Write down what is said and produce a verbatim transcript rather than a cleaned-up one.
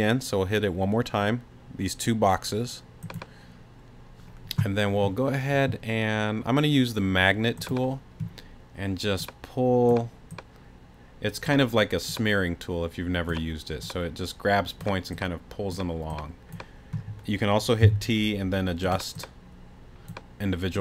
again, so we'll hit it one more time, these two boxes. And then we'll go ahead and I'm going to use the magnet tool and just pull. It's kind of like a smearing tool if you've never used it. So it just grabs points and kind of pulls them along. You can also hit T and then adjust individual